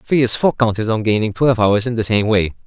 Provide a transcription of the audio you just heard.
PS4 counted on gaining 12 hours in the same way.